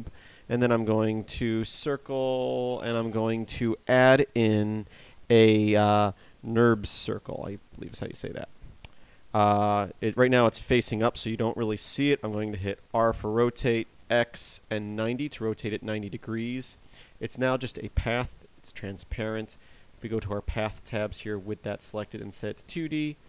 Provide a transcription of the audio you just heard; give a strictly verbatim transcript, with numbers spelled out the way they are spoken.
and then I'm going to circle, and I'm going to add in a uh, N U R B S circle. I believe is how you say that. Uh, it, right now it's facing up, so you don't really see it. I'm going to hit R for rotate, X, and ninety to rotate it ninety degrees. It's now just a path. It's transparent. If we go to our path tabs here with that selected and set to two D,